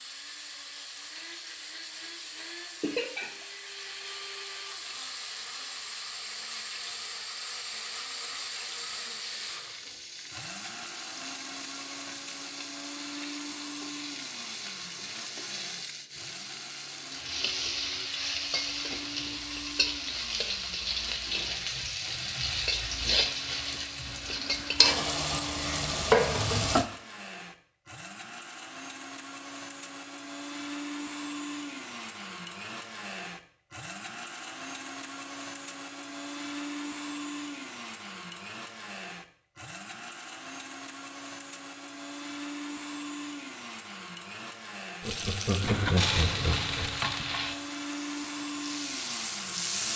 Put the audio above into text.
(no speech)